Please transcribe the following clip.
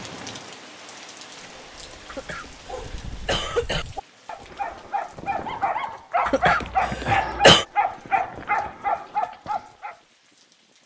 (no speech)